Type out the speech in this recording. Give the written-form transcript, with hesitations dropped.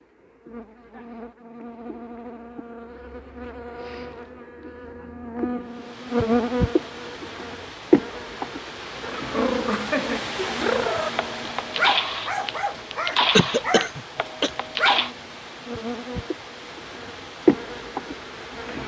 (no speech)